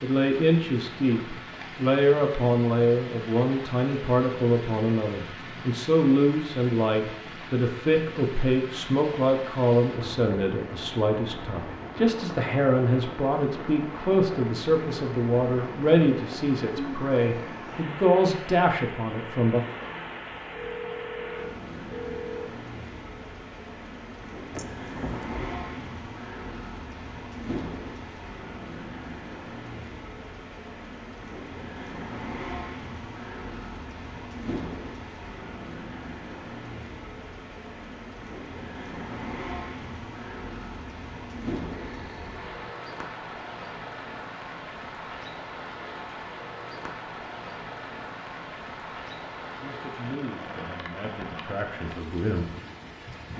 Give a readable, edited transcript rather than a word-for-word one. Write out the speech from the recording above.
It lay inches deep, layer upon layer of one tiny particle upon another, and so loose and light that a thick, opaque, smoke-like column ascended at the slightest touch. Just as the heron has brought its beak close to the surface of the water, ready to seize its prey, the gulls dash upon it from behind. Magic attraction of wind.